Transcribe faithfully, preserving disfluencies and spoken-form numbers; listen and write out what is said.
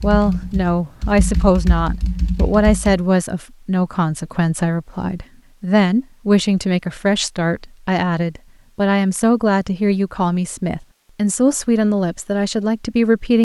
Well, no, I suppose not. But what I said was of no consequence, I replied. Then, wishing to make a fresh start, I added, but I am so glad to hear you call me Smith, and so sweet on the lips that I should like to be repeating